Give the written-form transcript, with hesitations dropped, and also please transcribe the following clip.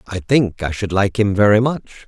I think I should like him very much.